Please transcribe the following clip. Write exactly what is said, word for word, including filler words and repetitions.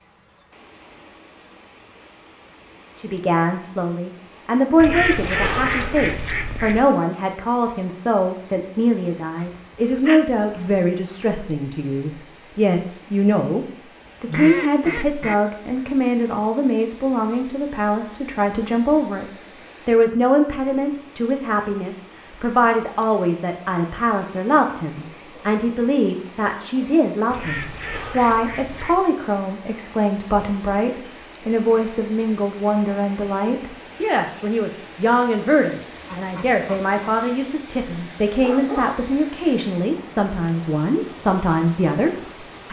She began slowly, and the boy waited with a happy face, for no one had called him so since Melia died. It is no doubt very distressing to you, yet you know. The king had the pit dug and commanded all the maids belonging to the palace to try to jump over it. There was no impediment to his happiness, provided always that Anna Palliser loved him, and he believed that she did love him. "Why, it's Polychrome!" exclaimed Button-Bright, in a voice of mingled wonder and delight. "Yes, when he was young and verdant, and I dare say my father used to tip him. They came and sat with me occasionally, sometimes one, sometimes the other.